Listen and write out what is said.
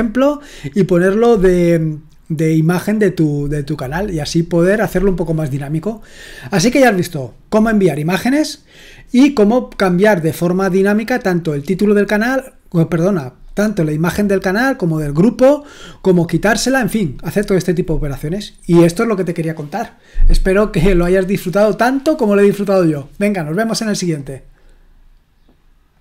ejemplo y ponerlo de imagen de tu canal y así poder hacerlo un poco más dinámico. Así que ya has visto cómo enviar imágenes y cómo cambiar de forma dinámica tanto el título del canal, tanto la imagen del canal como del grupo, como quitársela, en fin, hacer todo este tipo de operaciones. Y esto es lo que te quería contar. Espero que lo hayas disfrutado tanto como lo he disfrutado yo. Venga, nos vemos en el siguiente.